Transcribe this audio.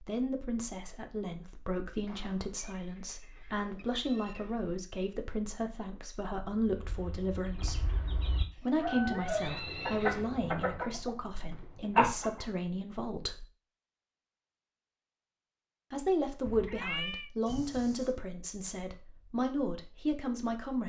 Then the princess at length broke the enchanted silence, and, blushing like a rose, gave the prince her thanks for her unlooked-for deliverance. When I came to myself, I was lying in a crystal coffin in this subterranean vault. As they left the wood behind, Long turned to the prince and said, "My lord, here comes my comrade."